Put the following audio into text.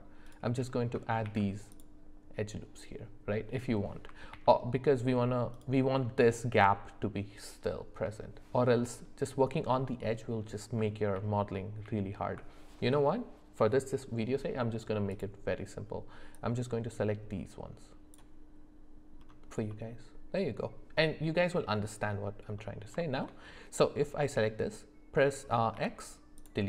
I'm just going to add these edge loops here, right? If you want, because we want this gap to be still present, or else just working on the edge will just make your modeling really hard. You know what? For this video sake, I'm just going to make it very simple. I'm just going to select these ones for you guys. There you go. And you guys will understand what I'm trying to say now. So if I select this, press X, delete.